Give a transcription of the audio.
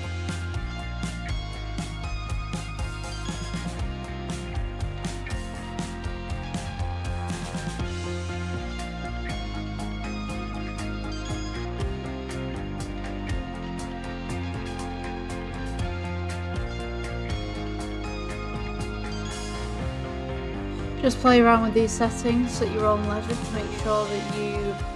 Just play around with these settings at your own leisure to make sure that you